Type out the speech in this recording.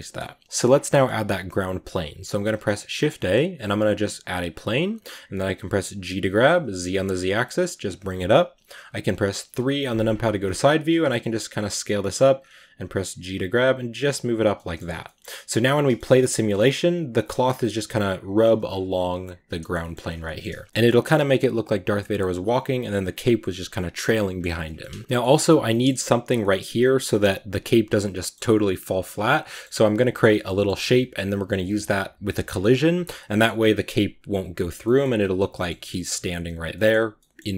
that. So let's now add that ground plane. So I'm going to press Shift A and I'm going to just add a plane, and then I can press G to grab, Z on the Z axis, just bring it up. I can press 3 on the numpad to go to side view, and I can just kind of scale this up and press G to grab and just move it up like that. So now when we play the simulation, the cloth is just kind of rub along the ground plane right here. And it'll kind of make it look like Darth Vader was walking and then the cape was just kind of trailing behind him. Now also I need something right here so that the cape doesn't just totally fall flat. So I'm going to create a little shape, and then we're going to use that with a collision, and that way the cape won't go through him and it'll look like he's standing right there